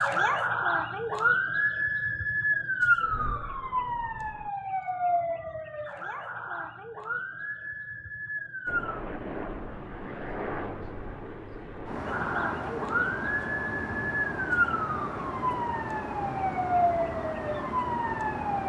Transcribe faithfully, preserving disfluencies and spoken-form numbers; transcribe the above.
(no speech)